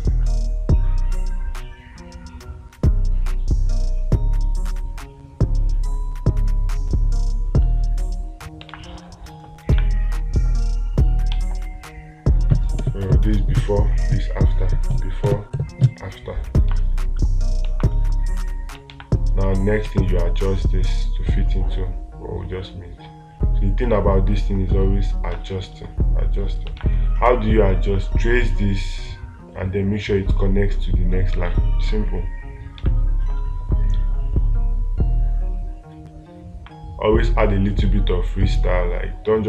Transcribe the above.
This before, this after, before, after. Now next thing, you adjust this to fit into what we just made. So the thing about this thing is always adjusting. How do you adjust? Trace this and then make sure it connects to the next line. Simple. Always add a little bit of freestyle, like don't